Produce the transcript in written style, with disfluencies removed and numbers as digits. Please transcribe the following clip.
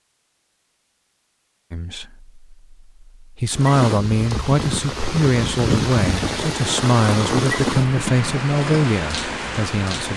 He smiled on me in quite a superior sort of way, such a smile as would have become the face of Malvolio, as he answered